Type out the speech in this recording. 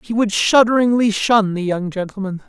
he would shudderingly shun the young gentleman.